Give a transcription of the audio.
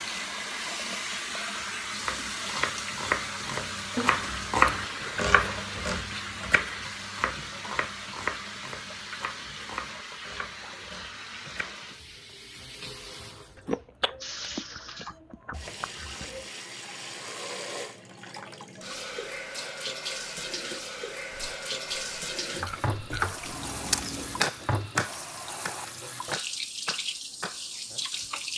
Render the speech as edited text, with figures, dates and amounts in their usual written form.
(no speech)